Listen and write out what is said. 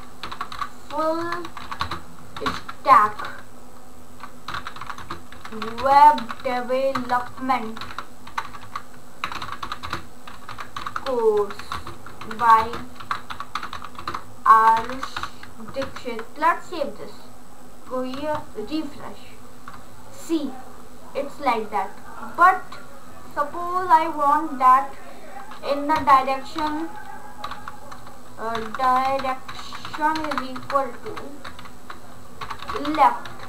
stack web development course by Arush Dixit. Let's save this. Go here, refresh. See, it's like that. But suppose I want that in the direction is equal to left.